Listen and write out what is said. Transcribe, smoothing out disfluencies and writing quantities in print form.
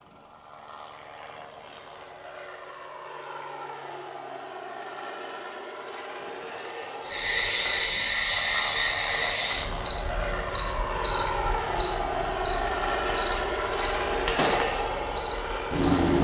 (no speech)